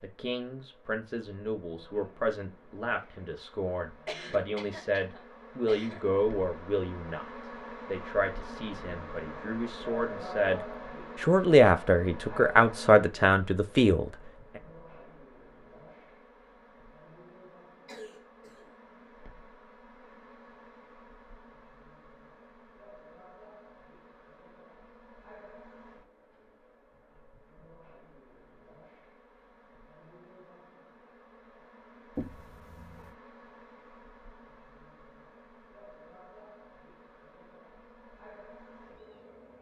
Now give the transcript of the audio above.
The kings, princes, and nobles who were present laughed him to scorn, but he only said, "Will you go, or will you not?" They tried to seize him, but he drew his sword and said. Shortly after, he took her outside the town to the field.